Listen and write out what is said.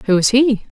Who is he?